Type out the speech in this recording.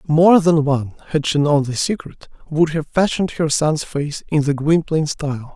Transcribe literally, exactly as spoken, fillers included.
More than one, had she known the secret, would have fashioned her son's face in the Gwynplaine style.